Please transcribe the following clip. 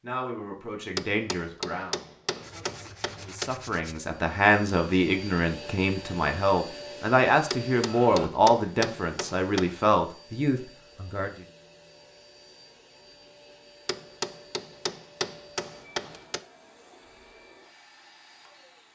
Now we were approaching dangerous ground. The sufferings at the hands of the ignorant came to my help, and I asked to hear more with all the deference I really felt. The youth, on guard duty.